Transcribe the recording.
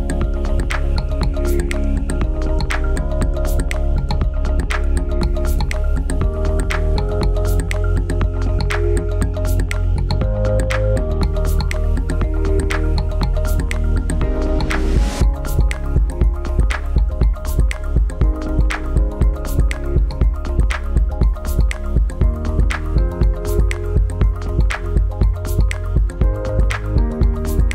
(no speech)